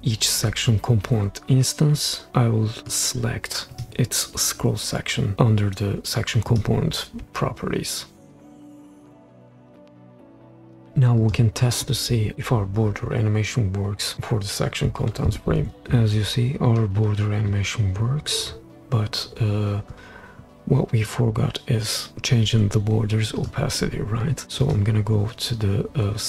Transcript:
each section component instance, I will select its scroll section under the section component properties. Now we can test to see if our border animation works for the section content frame. As you see, our border animation works, but what we forgot is changing the border's opacity, right? So I'm gonna go to the